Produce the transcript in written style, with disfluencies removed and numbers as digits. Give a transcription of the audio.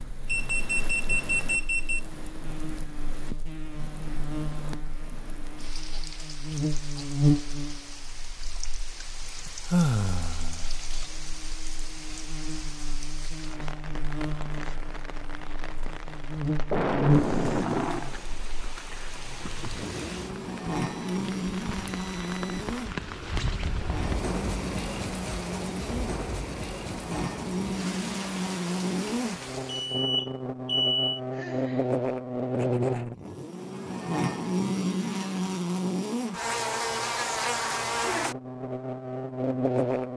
(no speech)